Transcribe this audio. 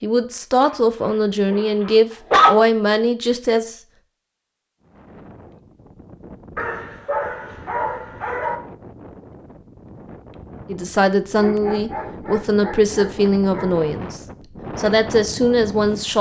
He would start off on the journey and give away money just as he decided suddenly with an oppressive feeling of annoyance, so that as soon as one's